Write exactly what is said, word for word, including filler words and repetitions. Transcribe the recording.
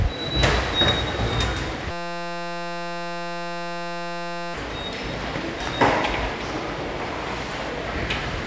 (no speech)